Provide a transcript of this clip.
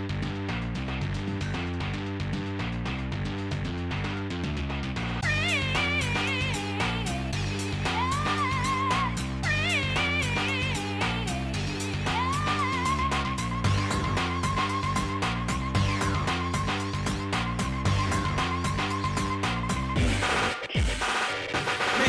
(no speech)